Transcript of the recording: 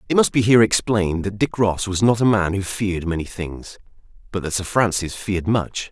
It must be here explained that Dick Ross was not a man who feared many things, but that Sir Francis feared much.